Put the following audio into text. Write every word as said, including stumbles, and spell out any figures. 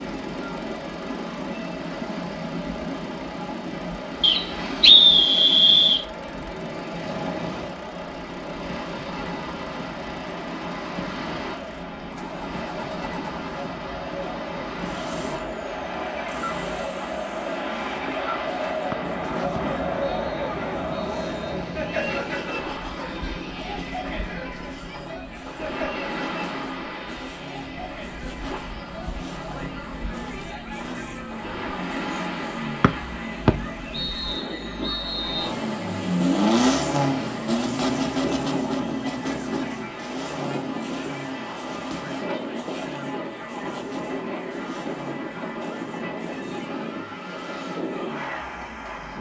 (no speech)